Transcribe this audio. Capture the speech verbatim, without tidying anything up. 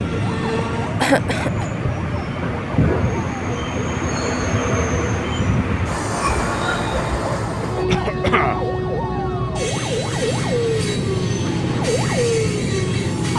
(no speech)